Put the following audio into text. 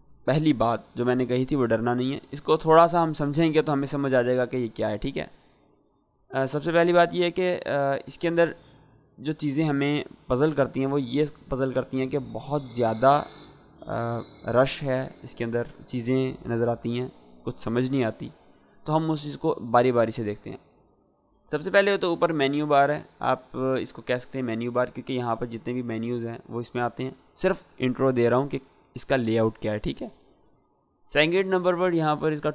पहली बात जो मैंने कही थी वो डरना नहीं है। इसको थोड़ा सा हम समझेंगे तो हमें समझ आ जाएगा कि ये क्या है, ठीक है। सबसे पहली बात ये है कि इसके अंदर जो चीज़ें हमें पज़ल करती हैं वो ये पज़ल करती हैं कि बहुत ज़्यादा रश है, इसके अंदर चीज़ें नज़र आती हैं, कुछ समझ नहीं आती, तो हम उस चीज़ को बारी बारी से देखते हैं। सबसे पहले तो ऊपर मेन्यू बार है, आप इसको कह सकते हैं मेन्यू बार, क्योंकि यहाँ पर जितने भी मेन्यूज़ हैं वो इसमें आते हैं। सिर्फ इंट्रो दे रहा हूँ कि इसका लेआउट क्या है, ठीक है। सेकंड नंबर पर यहाँ पर इसका